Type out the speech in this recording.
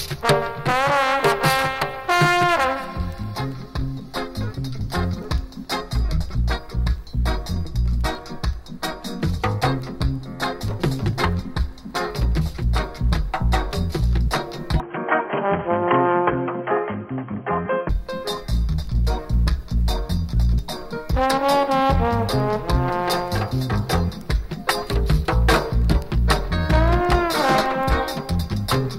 (no speech)